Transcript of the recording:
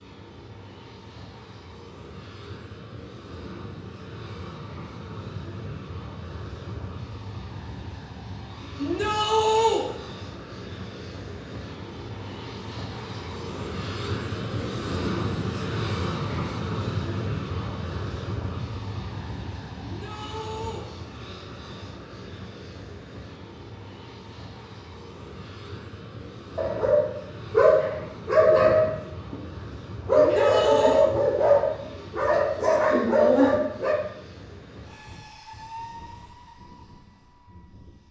No! No! No!